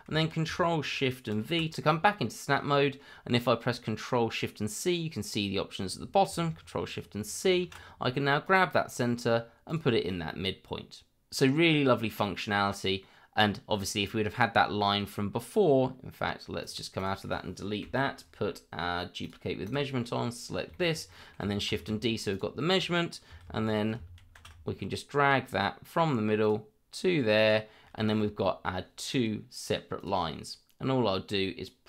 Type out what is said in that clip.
and then Control Shift and V to come back into snap mode. And if I press Control Shift and C, you can see the options at the bottom, Control Shift and C. I can now grab that center and put it in that midpoint. So really lovely functionality. And obviously if we'd have had that line from before, in fact, let's just come out of that and delete that, put duplicate with measurement on, select this, and then Shift and D, so we've got the measurement, and then we can just drag that from the middle to there, and then we've got our 2 separate lines. And all I'll do is